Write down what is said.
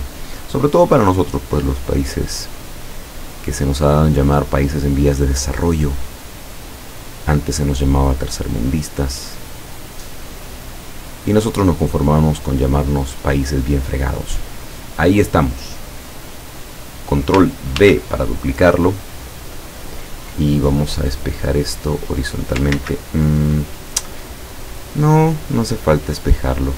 Sobre todo para nosotros, pues los países que se nos han llamado países en vías de desarrollo. Antes se nos llamaba tercermundistas. Y nosotros nos conformamos con llamarnos países bien fregados. Ahí estamos. Control B para duplicarlo. Y vamos a despejar esto horizontalmente. No hace falta despejarlo.